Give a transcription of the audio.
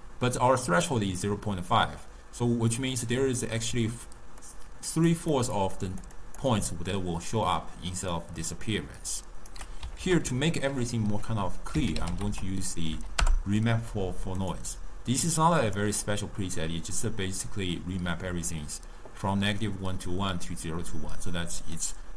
but our threshold is 0.5. So which means there is actually 3/4 of the points that will show up instead of disappearance. Here, to make everything more kind of clear, I'm going to use the remap for noise. This is not a very special preset, it's just basically remap everything from -1 to 1 to 0 to 1, so that it's